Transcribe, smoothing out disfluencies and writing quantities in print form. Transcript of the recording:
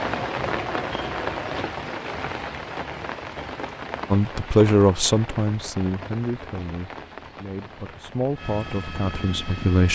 The pleasure of sometimes seeing Henry Taylor made but a small part of Catherine's speculation.